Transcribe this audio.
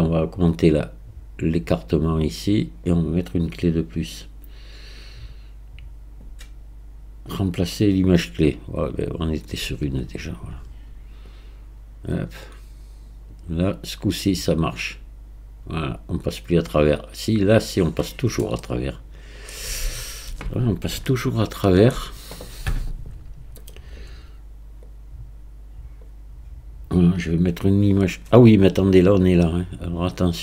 On va augmenter l'écartement ici et on va mettre une clé de plus. Remplacer l'image clé. Ouais, ben on était sur une déjà. Voilà. Hop. Là, ce coup-ci, ça marche. Voilà, on passe plus à travers. Si, là, si, on passe toujours à travers. Voilà, on passe toujours à travers. Voilà, je vais mettre une image. Ah oui, mais attendez, là, on est là. Hein. Alors, attention.